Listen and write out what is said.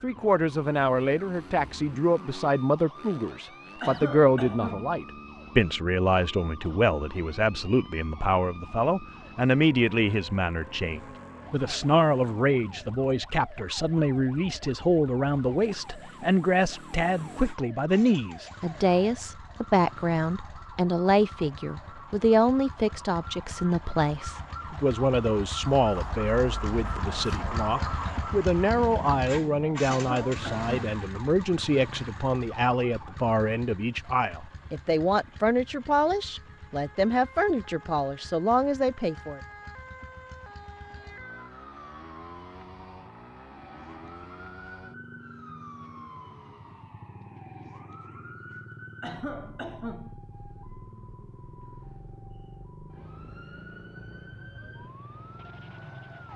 3/4 of an hour later, her taxi drew up beside Mother Kruger's, but the girl did not alight. Bince realized only too well that he was absolutely in the power of the fellow, and immediately his manner changed. With a snarl of rage, the boy's captor suddenly released his hold around the waist and grasped Tad quickly by the knees. A dais, a background, and a lay figure were the only fixed objects in the place. It was one of those small affairs, the width of a city block, with a narrow aisle running down either side and an emergency exit upon the alley at the far end of each aisle. If they want furniture polish, let them have furniture polish, so long as they pay for it.